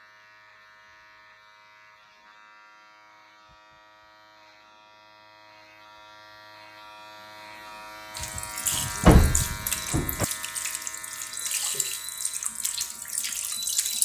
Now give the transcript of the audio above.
(no speech)